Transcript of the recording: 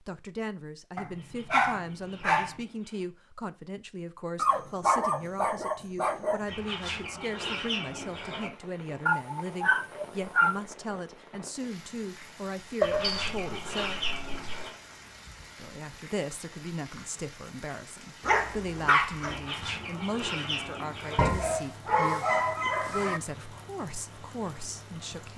Dr. Danvers, I have been 50 times on the point of speaking to you, confidentially of course, while sitting here opposite to you, but I believe I could scarcely bring myself to hint to any other man living. Yet I must tell it, and soon too, or I fear it won't hold itself. Well, after this, there could be nothing stiff or embarrassing. Billy laughed immediately, and motioned Mr. Arkwright to his seat near her. William said, Of course, and shook